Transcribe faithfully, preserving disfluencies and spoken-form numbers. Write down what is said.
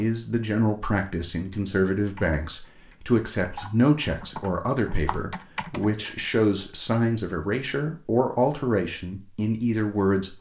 is the general practice in conservative banks to accept no checks or other paper which shows signs of erasure or alteration in either words